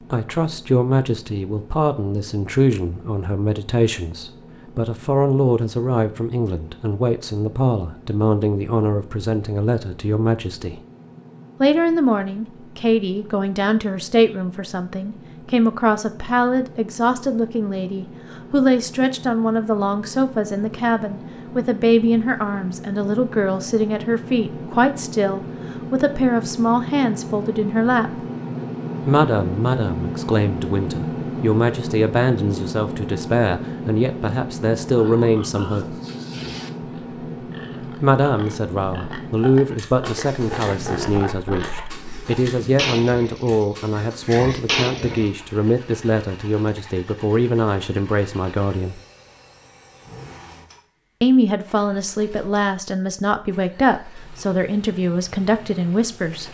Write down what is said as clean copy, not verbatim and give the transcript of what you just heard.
I trust your Majesty will pardon this intrusion on her meditations, but a foreign lord has arrived from England and waits in the parlour, demanding the honour of presenting a letter to your Majesty." Later in the morning, Katy, going down to her stateroom for something, came across a pallid, exhausted-looking lady who lay stretched on one of the long sofas in the cabin, with a baby in her arms and a little girl sitting at her feet, quite still, with a pair of small hands folded in her lap. Madam, exclaimed De Winter, "your Majesty abandons yourself to despair, and yet perhaps there still remains some hope." "Madame," said Raoul, "the Louvre is but the second palace this news has reached. It is as yet unknown to all, and I had sworn to the Count de Guiche to remit this letter to your Majesty before even I should embrace my guardian." Amy had fallen asleep at last and must not be waked up, so their interview was conducted in whispers.